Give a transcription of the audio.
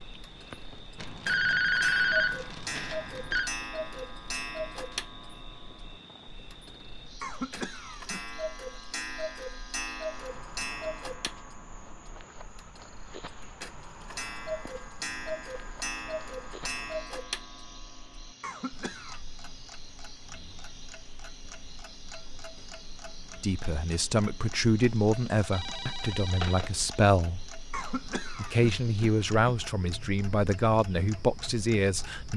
Deeper, and his stomach protruded more than ever, acted on him like a spell. Occasionally he was roused from his dream by the gardener, who boxed his ears